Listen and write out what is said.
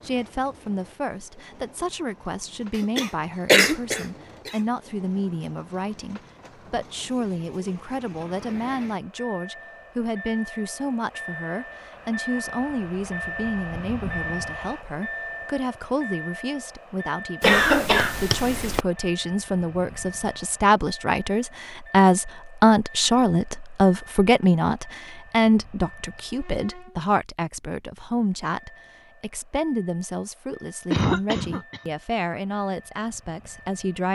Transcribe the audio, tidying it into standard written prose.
She had felt from the first that such a request should be made by her in person, and not through the medium of writing. But surely it was incredible that a man like George, who had been through so much for her, and whose only reason for being in the neighborhood was to help her, could have coldly refused, without even the choicest quotations from the works of such established writers as Aunt Charlotte of Forget-Me-Not and Dr. Cupid, the heart expert of home chat, expended themselves fruitlessly on Reggie. The affair in all its aspects, as he dried